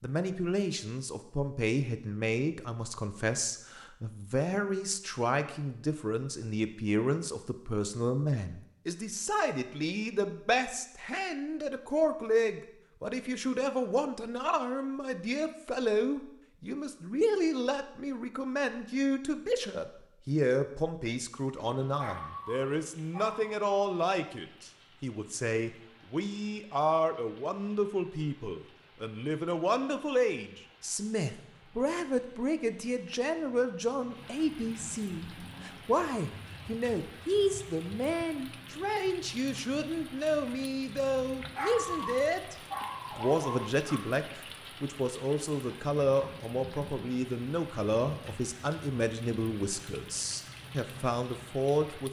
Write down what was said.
The manipulations of Pompey had made, I must confess, a very striking difference in the appearance of the personal man. Is decidedly the best hand at a cork leg, but if you should ever want an arm, my dear fellow, you must really let me recommend you to Bishop. Here Pompey screwed on an arm. There is nothing at all like it, he would say. We are a wonderful people and live in a wonderful age. Smith, Brevet Brigadier General John ABC. Why, you know, he's the man. Strange you shouldn't know me, though, isn't it? It was of a jetty black, which was also the color, or more probably the no color, of his unimaginable whiskers. I have found a fault with